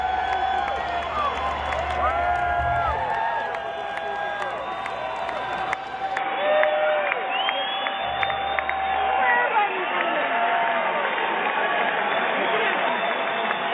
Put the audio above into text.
(no speech)